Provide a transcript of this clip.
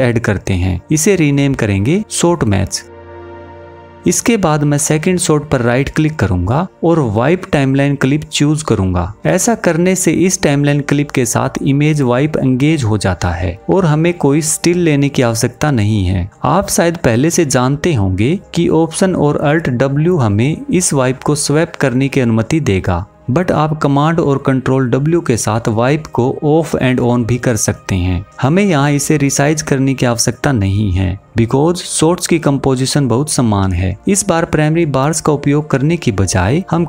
Add करते हैं। इसे रीनेम करेंगे सॉर्ट मैच। इसके बाद मैं सेकंड सॉर्ट पर राइट क्लिक करूंगा और वाइप टाइमलाइन क्लिप चूज करूंगा। ऐसा करने से इस टाइमलाइन क्लिप के साथ इमेज वाइप एंगेज हो जाता है और हमें कोई स्टिल लेने की आवश्यकता नहीं है। आप शायद पहले से जानते होंगे कि ऑप्शन और अल्ट W हमें इस वाइप को स्वैप करने की अनुमति देगा, बट आप कमांड और कंट्रोल W के साथ वाइप को ऑफ एंड ऑन भी कर सकते हैं। हमें यहाँ इसे रिसाइज करने की आवश्यकता नहीं है बिकॉज शॉर्ट्स की कंपोजिशन बहुत समान है। इस बार प्राइमरी बार्स का उपयोग करने की बजाय हम